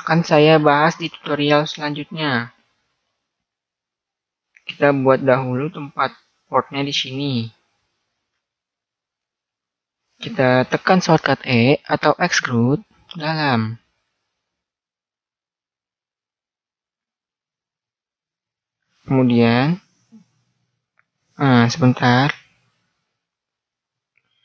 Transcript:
akan saya bahas di tutorial selanjutnya. Kita buat dahulu tempat portnya di sini. Kita tekan shortcut E atau extrude dalam. Kemudian, sebentar.